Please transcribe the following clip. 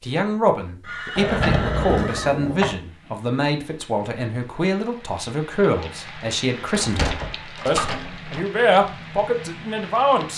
To young Robin, the epithet recalled a sudden vision of the maid Fitzwalter and her queer little toss of her curls, as she had christened her. Listen, you bear pocket in advance.